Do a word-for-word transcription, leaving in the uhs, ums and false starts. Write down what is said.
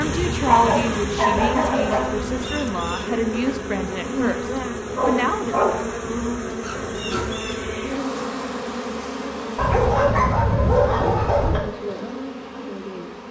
Neutrality, which she maintained with her sister in law, had amused Brandon at first, but now it annoyed him.